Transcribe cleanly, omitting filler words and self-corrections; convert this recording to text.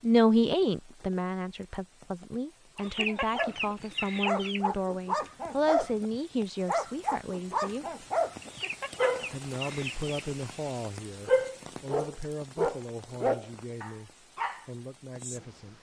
No, he ain't, the man answered pleasantly, and turning back, he called to someone leaving the doorway. Hello, Sydney, here's your sweetheart waiting for you. I've now been put up in the hall here, along with a pair of buffalo horns you gave me, and look magnificent.